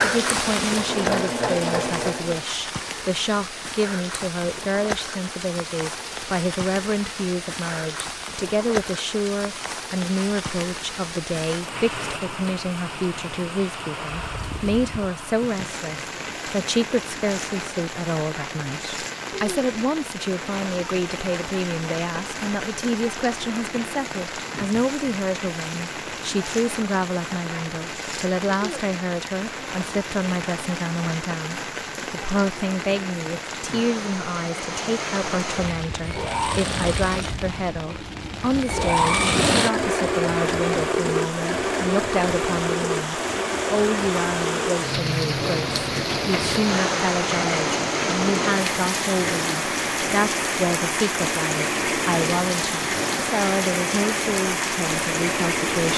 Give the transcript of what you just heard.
The disappointment she had experienced at his wish, the shock given to her girlish sensibilities by his irreverent views of marriage, together with the sure and near approach of the day fixed for committing her future to his keeping, made her so restless that she could scarcely sleep at all that night. I said at once that you had finally agreed to pay the premium they asked, and that the tedious question has been settled. As nobody heard her when, she threw some gravel at my window, till at last I heard her, and slipped on my dressing gown and went down. The poor thing begged me, with tears in her eyes, to take help her tormentor, if I dragged her head off. On the stairs, she stood opposite the large window for a moment, and looked out upon the lawn. Oh, you are my grateful maid, Grace. You've seen that fellow Giles, and he has got hold of you. That's where the secret lies, I warrant you. So there was no serious attempt at reconstitution